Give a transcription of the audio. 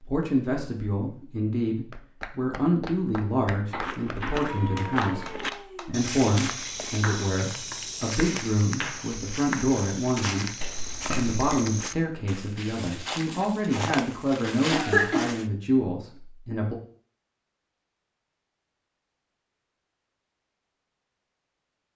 Porch and vestibule, indeed, were unduly large in proportion to the house, and formed, as it were, a big room with the front door at one end and the bottom staircase at the other. We already had the clever notion of hiding the jewels in a